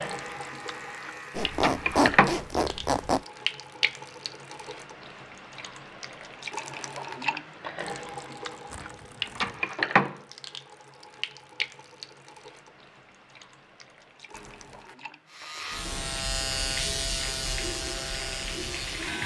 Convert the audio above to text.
(no speech)